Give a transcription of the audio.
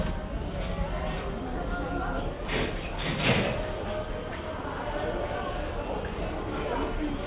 (no speech)